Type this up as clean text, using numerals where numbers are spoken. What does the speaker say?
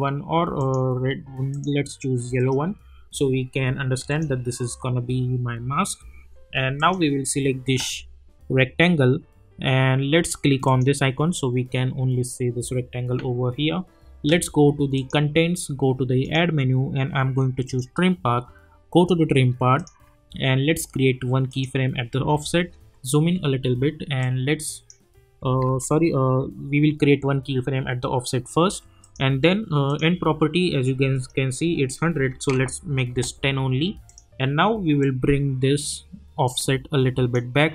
one or red one. Let's choose yellow one so we can understand that this is gonna be my mask. And now we will select this rectangle and let's click on this icon so we can only see this rectangle over here. Let's go to the contents, go to the add menu, and I'm going to choose trim path. Go to the trim part and let's create one keyframe at the offset. Zoom in a little bit and let's we will create one keyframe at the offset first, and then end property, as you can see, it's 100, so let's make this 10 only. And now we will bring this offset a little bit back